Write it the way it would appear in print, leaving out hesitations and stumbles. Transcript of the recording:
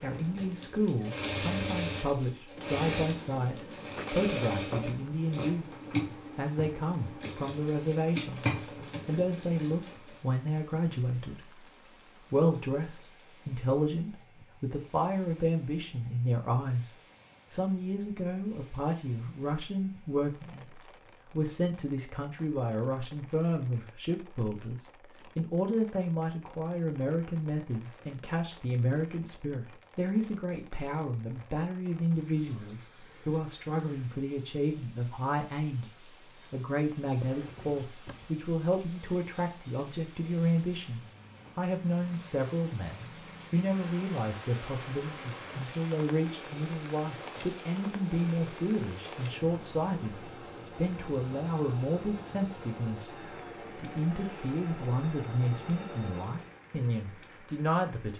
Our Indian schools sometimes publish side-by-side photographs of the Indian youth as they come from the reservation and as they look when they are graduated, well dressed, intelligent, with the fire of ambition in their eyes. Some years ago a party of Russian workmen were sent to this country by a Russian firm of shipbuilders in order that they might acquire American methods and catch the American spirit. There is a great power in the battery of individuals who are struggling for the achievement of high aims, a great magnetic force which will help you to attract the object of your ambition. I have known several men who never realized their possibilities until they reached middle life. Could anything be more foolish and short-sighted than to allow a morbid sensitiveness to interfere with one's advancement in life? Denied the